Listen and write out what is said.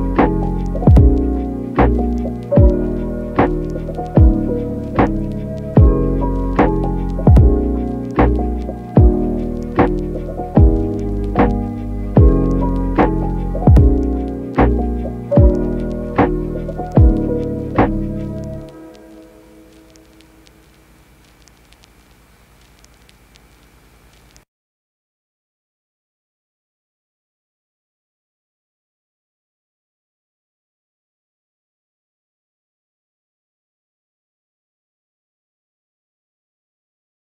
(no speech)